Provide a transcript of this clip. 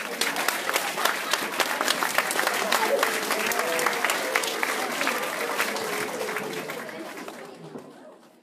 (no speech)